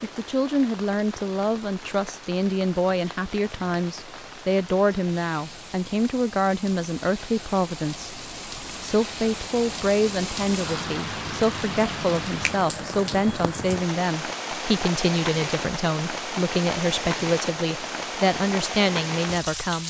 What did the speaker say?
If the children had learned to love and trust the Indian boy in happier times, they adored him now, and came to regard him as an earthly providence. So faithful, brave, and tender was he, so forgetful of himself, so bent on saving them. He continued in a different tone, looking at her speculatively, that understanding may never come.